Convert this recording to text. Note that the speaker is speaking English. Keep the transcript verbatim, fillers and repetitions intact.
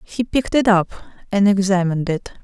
He picked it up and examined it.